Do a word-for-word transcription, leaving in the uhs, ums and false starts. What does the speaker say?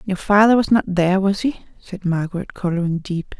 "Your father was not there, was he?" said Margaret, colouring deep.